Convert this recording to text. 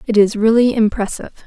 It is really impressive.